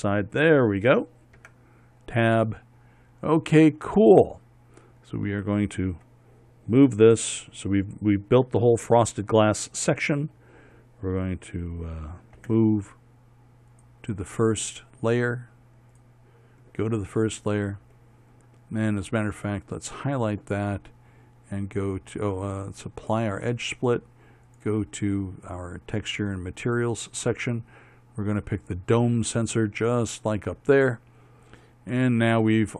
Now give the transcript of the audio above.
side. There we go. Tab. Okay, cool. So we are going to move this. So we've built the whole frosted glass section. We're going to move to the first layer. Go to the first layer. And as a matter of fact, let's highlight that and go to, let's apply our edge split. Go to our texture and materials section. We're going to pick the dome sensor just like up there. And now we've